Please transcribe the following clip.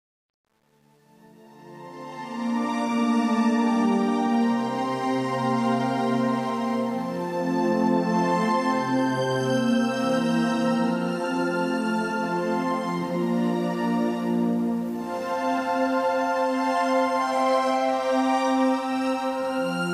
(no speech)